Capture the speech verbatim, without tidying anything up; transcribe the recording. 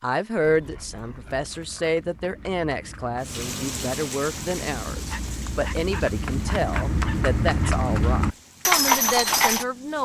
I've heard that some professors say that their annex classes do better work than ours, but anybody can tell that that's all wrong. From the dead center of no